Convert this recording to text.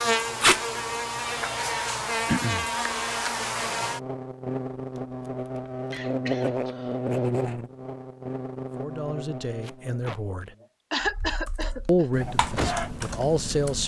$4 a day and they're bored. Full rigged vessel with all sails